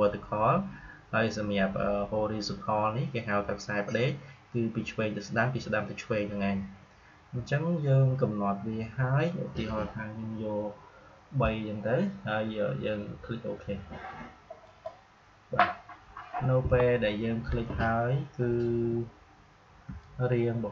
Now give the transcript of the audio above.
vertical hay sầm nhập horizontal này cái hào thật sai đấy từ bị chuối từ đám từ chuối như này trắng dương cầm nọt vì hái thì họ hàng vô bay dần tới giờ dần click ok nô pe để dân click hái cứ riêng